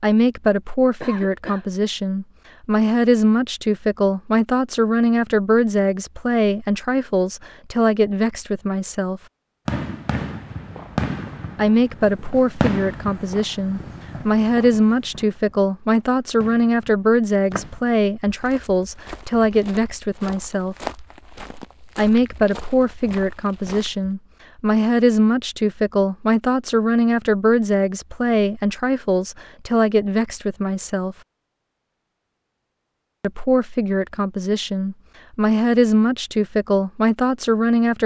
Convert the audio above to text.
I make but a poor figure at composition. My head is much too fickle. My thoughts are running after birds' eggs, play, and trifles, till I get vexed with myself. I make but a poor figure at composition. My head is much too fickle. My thoughts are running after birds' eggs, play, and trifles, till I get vexed with myself. I make but a poor figure at composition. My head is much too fickle. My thoughts are running after birds' eggs, play, and trifles, till I get vexed with myself. A poor figure at composition. My head is much too fickle. My thoughts are running after